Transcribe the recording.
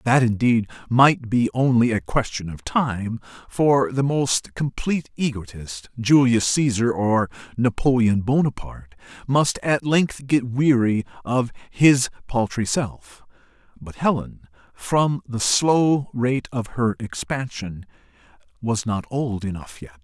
That indeed might be only a question of time, for the most complete egotist, Julius Caesar or Napoleon Bonaparte, must at length get weary of his paltry self. But Helen, from the slow rate of her expansion, was not old enough yet.